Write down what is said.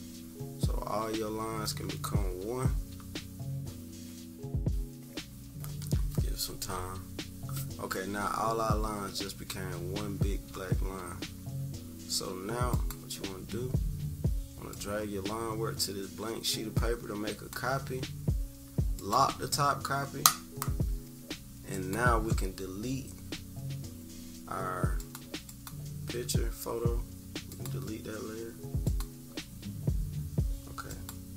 So all your lines can become one. Give it some time. Okay, now all our lines just became one big black line. So now what you want to do, you want to drag your line work to this blank sheet of paper to make a copy. Lock the top copy. And now we can delete our picture, photo. We can delete that layer.